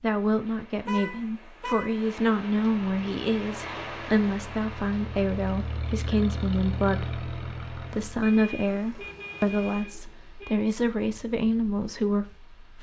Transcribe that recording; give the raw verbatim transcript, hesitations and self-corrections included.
Thou wilt not get Mabon, for it is not known where he is, unless thou find Eardel, his kinsman in blood, the son of Ere. Nevertheless, there is a race of animals who were